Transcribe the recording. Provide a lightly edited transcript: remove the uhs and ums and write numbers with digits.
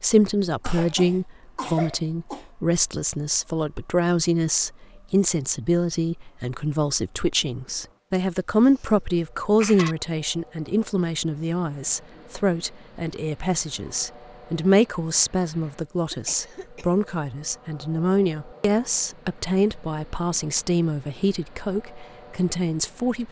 Symptoms are purging, vomiting, restlessness followed by drowsiness, insensibility and convulsive twitchings. They have the common property of causing irritation and inflammation of the eyes, throat and air passages, and may cause spasm of the glottis, bronchitis and pneumonia. Gas obtained by passing steam over heated coke contains 40%